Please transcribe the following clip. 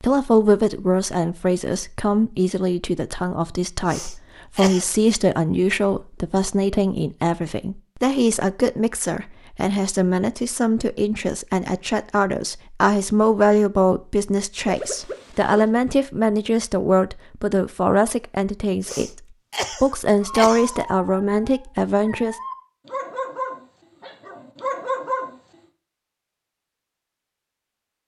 Colorful, vivid words and phrases come easily to the tongue of this type, for he sees the unusual, the fascinating in everything. That he is a good mixer and has the magnetism to interest and attract others are his most valuable business traits. The Alimentive manages the world, but the Thoracic entertains it. Books and stories that are romantic, adventurous,